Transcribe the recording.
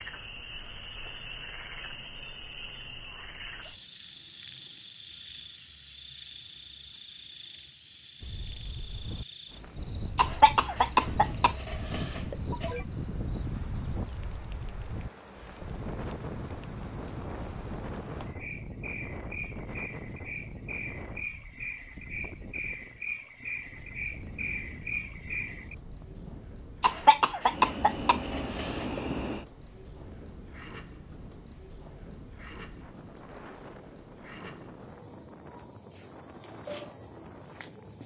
(no speech)